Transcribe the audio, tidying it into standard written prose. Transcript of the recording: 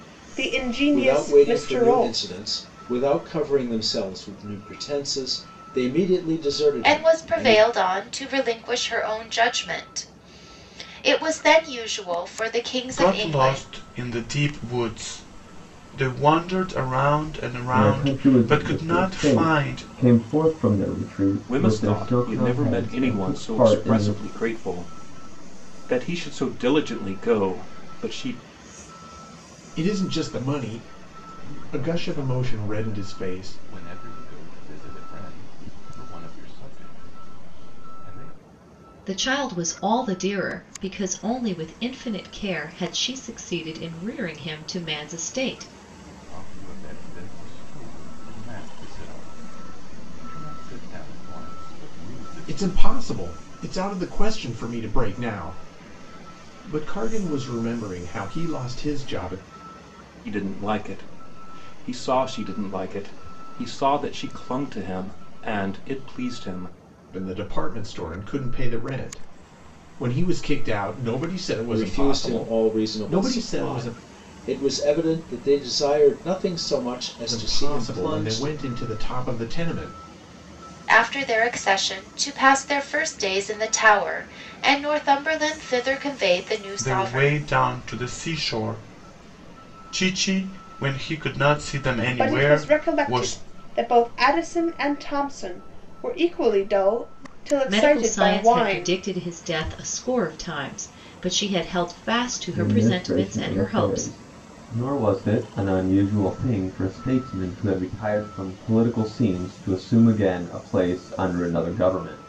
The ingenious without waiting for new incidents, without covering themselves with new pretenses, they immediately deserted him, and was prevailed on to relinquish her own judgment. It was then usual for the kings of England. Lost in the deep woods. They wandered around and around, but could not find. Came forth from their retreat. Wemyss thought he had never met anyone so expressively grateful. That he should so diligently go, but she... It isn't just the money. A gush of emotion reddened his face. Whenever you go to visit a friend, or one of your subjects. The child was all the dearer, because only with infinite care had she succeeded in rearing him to man's estate. It's impossible. It's out of the question for me to break now. But Cargan was remembering how he lost his job. He didn't like it. He saw she didn't like it. He saw that she clung to him, and it pleased him. In the department store and couldn't pay the rent. When he was kicked out, nobody said it was impossible. Him all reasonable nobody said it was It was evident that they desired nothing so much as to see him plunge. And they went into the top of the tenement. After their accession, to pass their first days in the Tower, and Northumberland thither conveyed the new sovereign. Their way down to the seashore. Chi-Chi, when he could not see them anywhere, but it was recollected that both Addison and Thompson were equally dull till excited by wine. Medical science had predicted his death a score of times, but she had held fast to her presentiments and her hopes. Nor was it an unusual thing for a statesman who had retired from political scenes to assume again a place under another government.